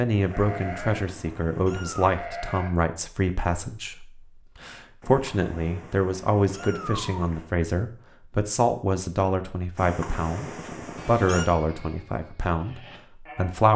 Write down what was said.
Many a broken treasure seeker owed his life to Tom Wright's free passage. Fortunately, there was always good fishing on the Fraser, but salt was $1.25 a pound, butter $1.25 a pound, and flour